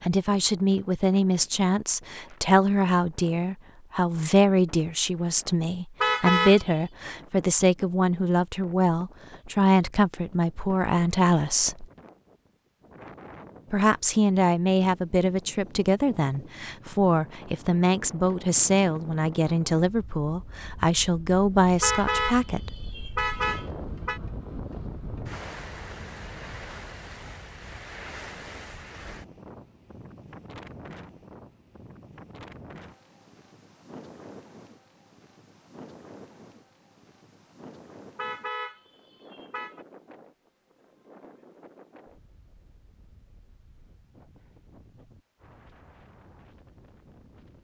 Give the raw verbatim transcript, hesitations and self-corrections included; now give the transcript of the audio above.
and if I should meet with any mischance, tell her how dear, how very dear she was to me, and bid her, for the sake of one who loved her well, try and comfort my poor Aunt Alice." "Perhaps he and I may have a bit of a trip together then, for if the Manx boat has sailed when I get into Liverpool, I shall go by a Scotch packet."